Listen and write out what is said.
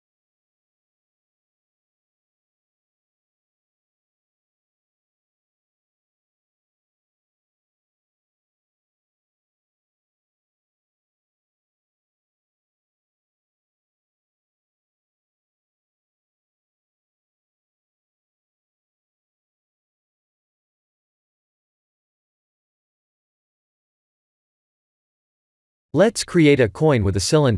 Let's create a coin with a cylinder.